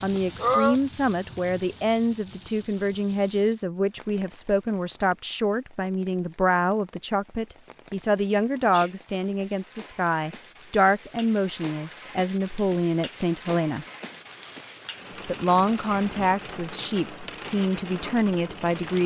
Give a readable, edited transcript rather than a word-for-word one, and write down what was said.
On the extreme summit, where the ends of the two converging hedges of which we have spoken were stopped short by meeting the brow of the chalk pit, he saw the younger dog standing against the sky, dark and motionless as Napoleon at St. Helena. But long contact with sheep seemed to be turning it by degrees